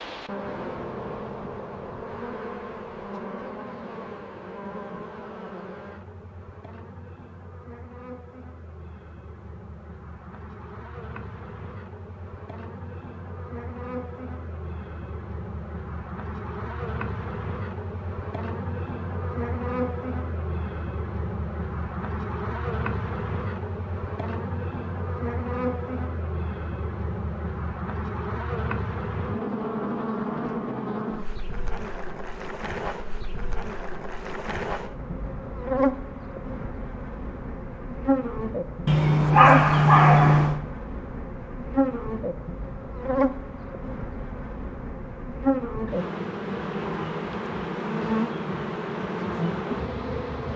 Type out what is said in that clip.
(no speech)